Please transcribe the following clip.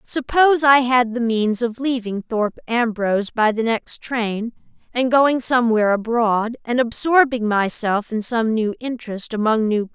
Suppose I had the means of leaving Thorpe Ambrose by the next train and going somewhere abroad and absorbing myself in some new interest among new